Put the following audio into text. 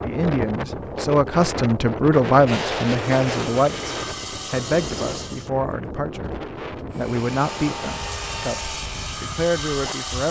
The Indians, so accustomed to brutal violence from the hands of the whites, had begged of us before our departure that we would not beat them, but declared we would be forever